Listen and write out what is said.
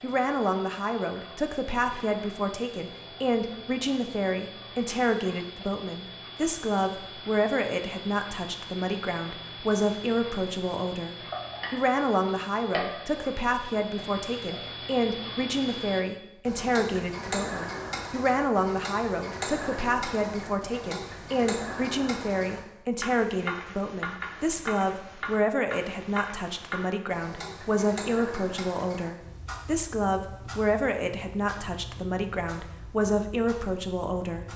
He ran along the high road, took the path he had before taken, and, reaching the ferry, interrogated the boatman. This glove, wherever it had not touched the muddy ground, was of irreproachable odor. He ran along the high road, took the path he had before taken, and, reaching the ferry, interrogated the boatman. He ran along the high road, took the path he had before taken, and, reaching the ferry, interrogated the boatman. This glove, wherever it had not touched the muddy ground, was of irreproachable odor. This glove, wherever it had not touched the muddy ground, was of irreproachable odor.